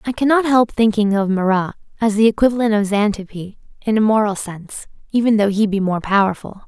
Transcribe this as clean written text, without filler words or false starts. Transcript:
I cannot help thinking of Marat as the equivalent of Xantippe in a moral sense, even though he be more powerful.